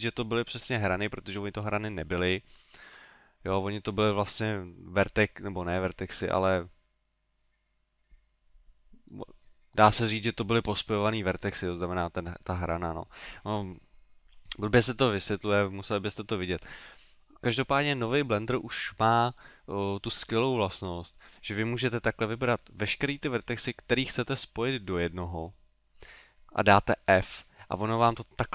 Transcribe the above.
že to byly přesně hrany, protože oni to hrany nebyly. Jo, oni to byly vlastně Vertex, nebo ne Vertexy, ale dá se říct, že to byly pospojovaný Vertexy, to znamená ta hrana, no. Blbě se to vysvětluje, museli byste to vidět. Každopádně nový Blender už má tu skvělou vlastnost, že vy můžete takhle vybrat veškerý ty vertexy, který chcete spojit do jednoho a dáte F a ono vám to takhle